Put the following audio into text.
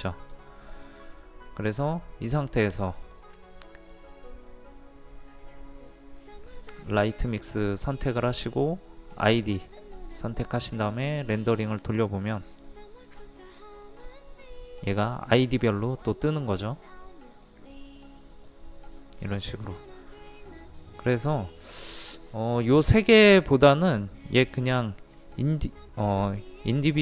그래서 이 상태에서 라이트 믹스 선택을 하시고 ID 선택하신 다음에 렌더링을 돌려보면 얘가 ID별로 또 뜨는 거죠. 이런 식으로. 그래서 요 3개보다는 얘 그냥 인디비주얼